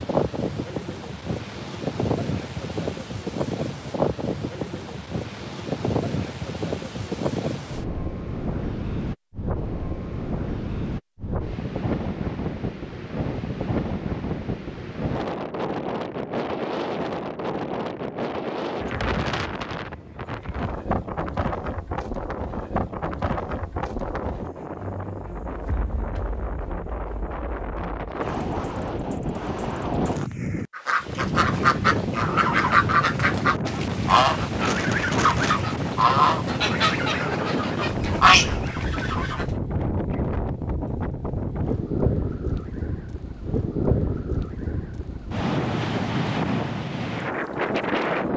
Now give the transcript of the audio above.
(no speech)